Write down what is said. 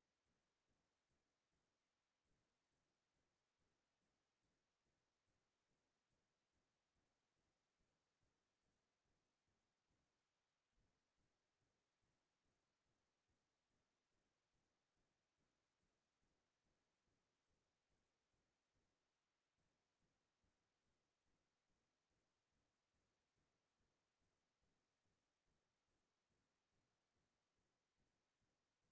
(no speech)